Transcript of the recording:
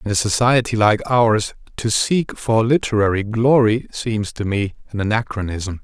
In a society like ours, to seek for literary glory seems to me an anachronism.